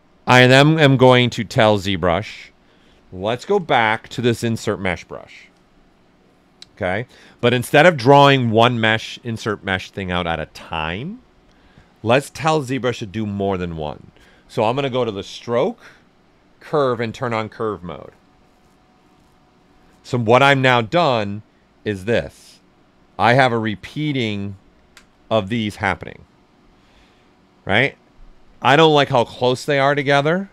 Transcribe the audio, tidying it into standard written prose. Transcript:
I then am going to tell ZBrush, let's go back to this insert mesh brush. Okay? But instead of drawing one mesh, insert mesh thing out at a time, let's tell ZBrush to do more than one. So I'm going to go to the stroke, curve, and turn on curve mode. So what I've now done is this. I have a repeating of these happening. Right? I don't like how close they are together.